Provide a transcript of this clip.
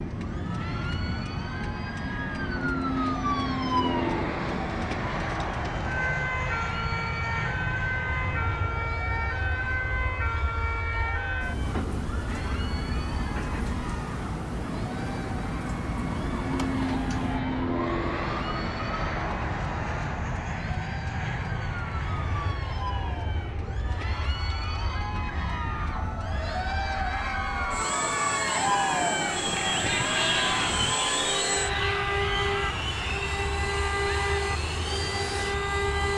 (no speech)